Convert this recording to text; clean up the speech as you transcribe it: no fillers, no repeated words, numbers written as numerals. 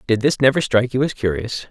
Did this never strike you as curious?